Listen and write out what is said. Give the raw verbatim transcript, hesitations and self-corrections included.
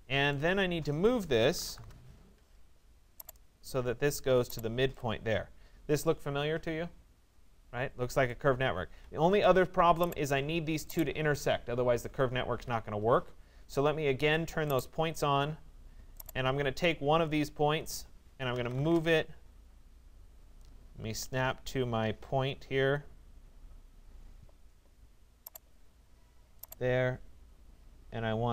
And then I need to move this so that this goes to the midpoint there. This look familiar to you? Right? Looks like a curved network. The only other problem is I need these two to intersect. Otherwise, the curved network's not going to work. So let me again turn those points on. And I'm going to take one of these points, and I'm going to move it. Let me snap to my point here. There. And I want